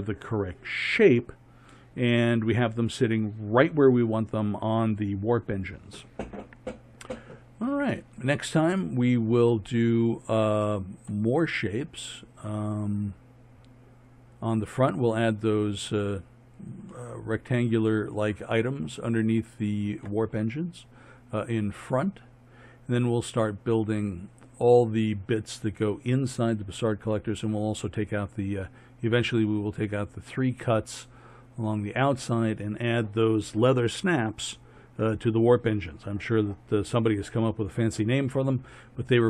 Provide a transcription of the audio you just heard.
the correct shape, and we have them sitting right where we want them on the warp engines. All right, next time we will do more shapes. On the front, we'll add those rectangular-like items underneath the warp engines in front. And then we'll start building all the bits that go inside the Bussard collectors, and we'll also take out the, eventually we will take out the 3 cuts along the outside and add those leather snaps to the warp engines. I'm sure that somebody has come up with a fancy name for them, but they were